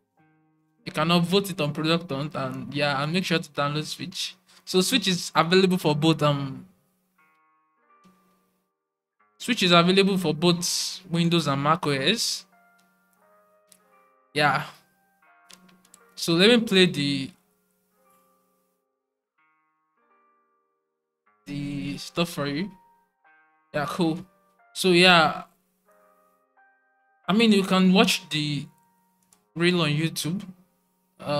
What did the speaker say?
You cannot vote it on Product Hunt, and yeah, and make sure to download Switch. So Switch is available for both Windows and Mac OS. Yeah. So let me play the stuff for you. Yeah, cool. So yeah, I mean, you can watch the reel on YouTube.